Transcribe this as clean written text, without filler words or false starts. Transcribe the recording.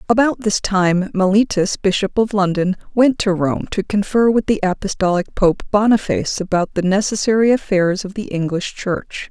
About this time, Mellitus, Bishop of London, went to Rome to confer with the Apostolic Pope Boniface about the necessary affairs of the English Church.